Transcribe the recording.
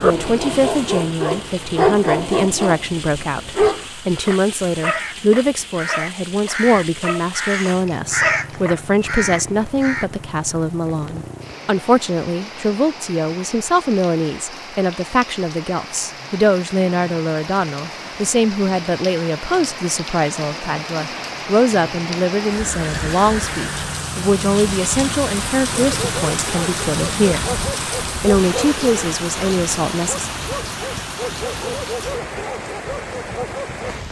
On 25th of January, 1500, the insurrection broke out, and 2 months later, Ludovic Sforza had once more become master of Milaness, where the French possessed nothing but the castle of Milan. Unfortunately, Trivulzio was himself a Milanese, and of the faction of the Guelphs. The Doge Leonardo Loredano, the same who had but lately opposed the surprisal of Padua, rose up and delivered in the Senate a long speech, of which only the essential and characteristic points can be quoted here. In only 2 cases was any assault necessary.